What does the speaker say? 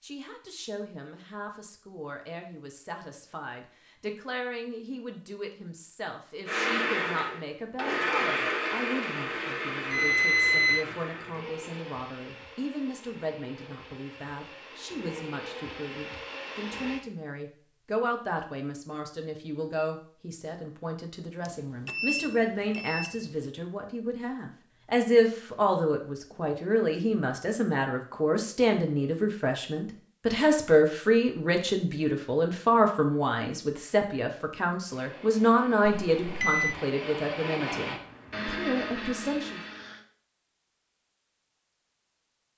She had to show him 50 ere he was satisfied, declaring he would do it himself if she could not make a better job of it. I would not have the reader take Sepia for an accomplice in the robbery. Even Mr. Redmain did not believe that. She was much too prudent. Then turning to Mary, "Go out that way, Miss Marston, if you will go," he said, and pointed to the dressing room. Mr. Redmain asked his visitor what he would have, as if, although it was quite early, he must, as a matter of course, stand in need of refreshment. But Hesper, free, rich, and beautiful, and far from wise, with Sepia for counsellor, was not an idea to be contemplated with equanimity. Here a presumption